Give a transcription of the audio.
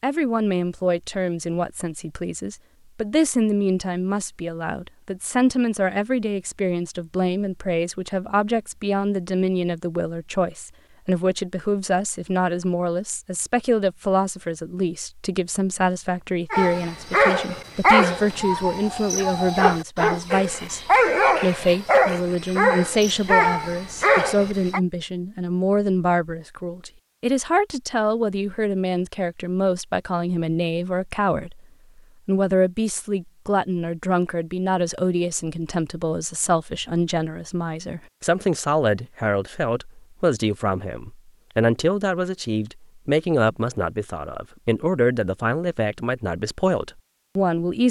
Everyone may employ terms in what sense he pleases, but this in the meantime must be allowed, that sentiments are every day experienced of blame and praise which have objects beyond the dominion of the will or choice, and of which it behooves us, if not as moralists, as speculative philosophers at least, to give some satisfactory theory and explication. But these virtues were infinitely overbalanced by his vices. No faith, no religion, insatiable avarice, exorbitant ambition, and a more than barbarous cruelty. It is hard to tell whether you hurt a man's character most by calling him a knave or a coward, and whether a beastly glutton or drunkard be not as odious and contemptible as a selfish, ungenerous miser. Something solid, Harold felt, was due from him, and until that was achieved, making up must not be thought of, in order that the final effect might not be spoiled. One will easily